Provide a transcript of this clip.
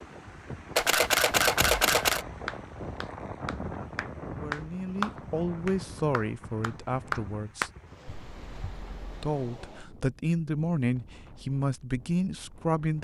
We're nearly always sorry for it afterwards. Told that in the morning he must begin scrubbing